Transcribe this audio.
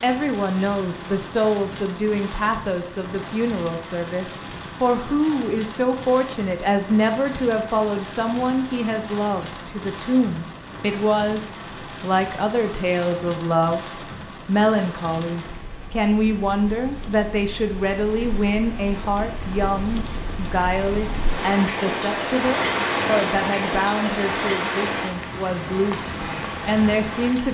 Everyone knows the soul-subduing pathos of the funeral service, for who is so fortunate as never to have followed someone he has loved to the tomb? It was, like other tales of love, melancholy. Can we wonder that they should readily win a heart young, guileless, and susceptible, for that had bound her to existence was loose, and there seemed to